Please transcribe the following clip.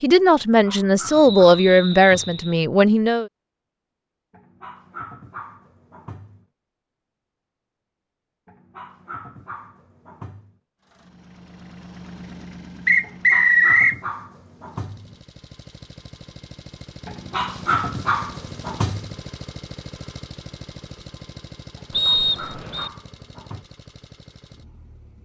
He did not mention a syllable of your embarrassment to me when he knows.